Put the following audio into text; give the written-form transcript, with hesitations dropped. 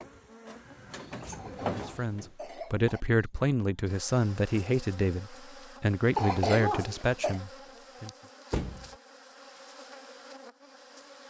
his friends, but it appeared plainly to his son that he hated David, and greatly desired to dispatch him.